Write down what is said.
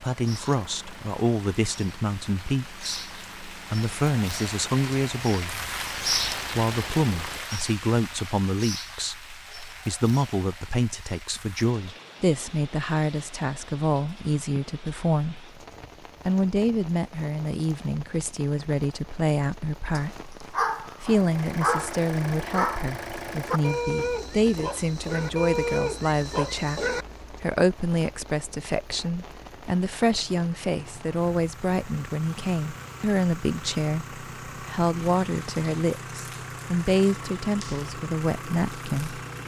padding frost are all the distant mountain peaks, and the furnace is as hungry as a boy, while the plumber, as he gloats upon the leaks, is the model that the painter takes for joy. This made the hardest task of all easier to perform, and when David met her in the evening, Christie was ready to play out her part, feeling that Mrs. Sterling would help her if need be. David seemed to enjoy the girl's lively chat, her openly expressed affection, and the fresh young face that always brightened when he came. Her in a big chair, held water to her lips, and bathed her temples with a wet napkin.